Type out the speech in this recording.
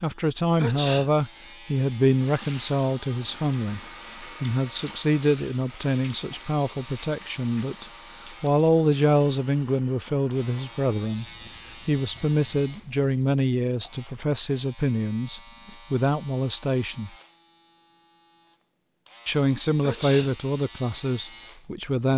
After a time, however, he had been reconciled to his family and had succeeded in obtaining such powerful protection that, while all the jails of England were filled with his brethren, he was permitted during many years to profess his opinions without molestation, showing similar favour to other classes which were then